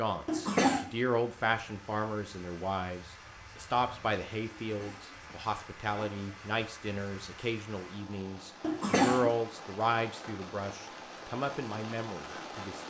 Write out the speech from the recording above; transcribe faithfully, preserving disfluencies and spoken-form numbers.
Gaunts, dear old-fashioned farmers and their wives, stops by the hayfields, the hospitality, nice dinners, occasional evenings, the girls, the rides through the brush, come up in my memory to this